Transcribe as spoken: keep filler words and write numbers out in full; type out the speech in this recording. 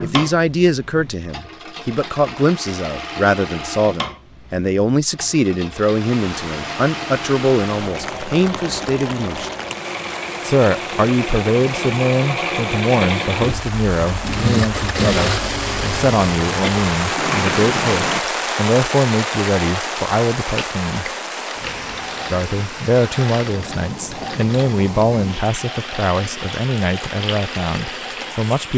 If these ideas occurred to him, he but caught glimpses of rather than saw them, and they only succeeded in throwing him into an unutterable and almost painful state of emotion. "Sir, are you pervaded?" said Merlin, "for to morn the host of Nero, he and his brother, will set on you, or me, with a great host, and therefore make you ready, for I will depart from you." Said Arthur, "There are two marvellous knights, and namely Balin passeth the prowess of any knight ever I found, for much